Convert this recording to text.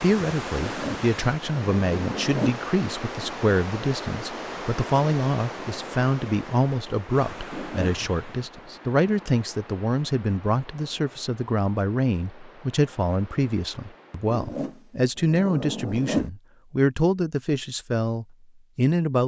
Theoretically, the attraction of a magnet should decrease with the square of the distance, but the falling off is found to be almost abrupt at a short distance. The writer thinks that the worms had been brought to the surface of the ground by rain which had fallen previously. Well, as to narrow distribution, we are told that the fishes fell in and about